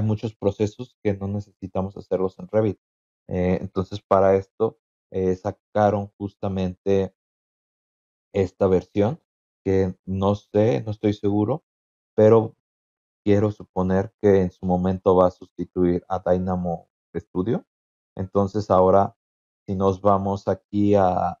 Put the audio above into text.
muchos procesos que no necesitamos hacerlos en Revit. Entonces, para esto sacaron justamente esta versión que no estoy seguro, pero quiero suponer que en su momento va a sustituir a Dynamo Studio. Entonces, ahora, si nos vamos aquí a